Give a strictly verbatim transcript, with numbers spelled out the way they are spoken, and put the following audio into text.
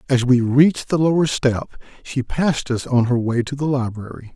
As we reached the lower step, she passed us on her way to the library.